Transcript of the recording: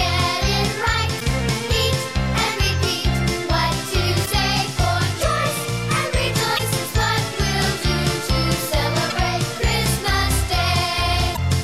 (no speech)